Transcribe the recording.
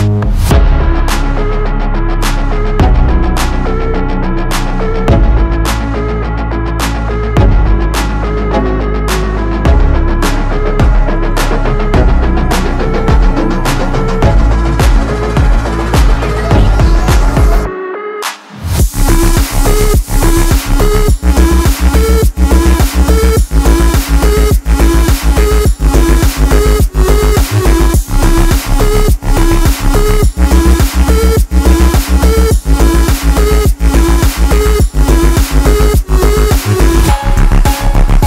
(no speech)